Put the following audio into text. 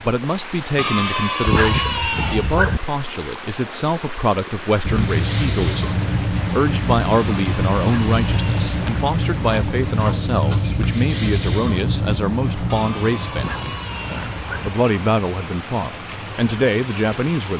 But it must be taken into consideration that the above postulate is itself a product of Western race egoism, urged by our belief in our own righteousness and fostered by a faith in ourselves which may be as erroneous as our most fond race fancies. A bloody battle had been fought, and today the Japanese were